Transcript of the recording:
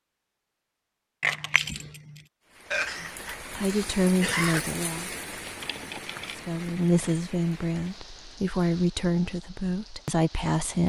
I determined to know the law, discovering Mrs. Van Brandt before I returned to the boat. As I pass him,